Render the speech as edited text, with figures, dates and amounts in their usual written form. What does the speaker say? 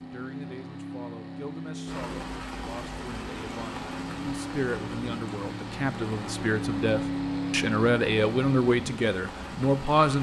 During the days which followed, Gilgamesh saw the lost friend Ea, a spirit within the underworld, the captive of the spirits of death. And Ared and Ea went on their way together, nor paused